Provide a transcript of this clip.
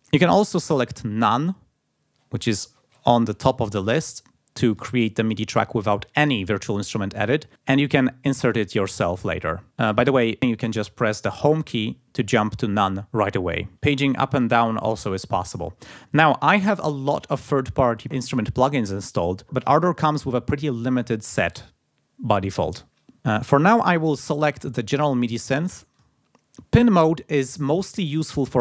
You can also select None, which is on the top of the list, to create the MIDI track without any virtual instrument edit, and you can insert it yourself later. By the way, you can just press the home key to jump to None right away. Paging up and down also is possible. Now, I have a lot of third-party instrument plugins installed, but Ardour comes with a pretty limited set by default. For now, I will select the general MIDI synth. Pin mode is mostly useful for